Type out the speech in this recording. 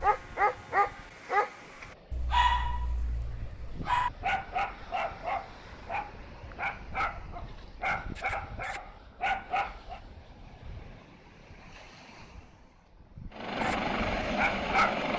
(no speech)